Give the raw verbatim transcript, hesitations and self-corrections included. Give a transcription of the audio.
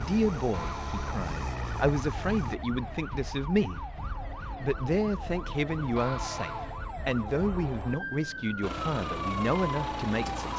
"Dear boy," he cried, "I was afraid that you would think this of me. But there, thank heaven, you are safe. And though we have not rescued your father, we know enough to make it